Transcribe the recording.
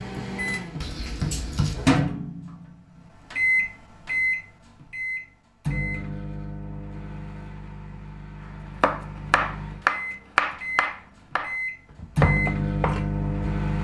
(no speech)